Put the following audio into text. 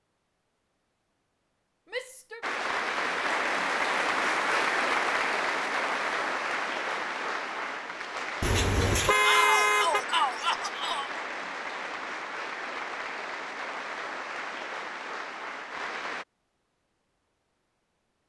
(no speech)